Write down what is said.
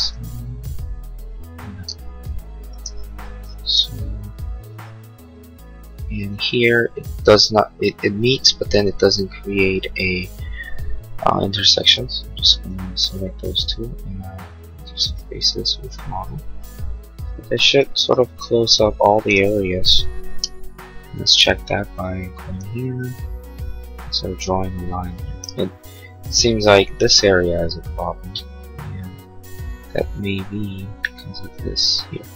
So in here it does not, it meets, but then it doesn't create a intersection. So I'm just going to select those two and intersect faces with model. It should sort of close up all the areas. Let's check that by going here. So drawing a line. It seems like this area is a problem. And that may be because of this here.